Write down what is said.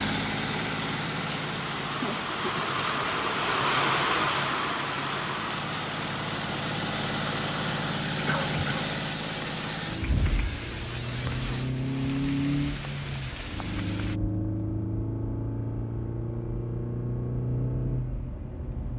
(no speech)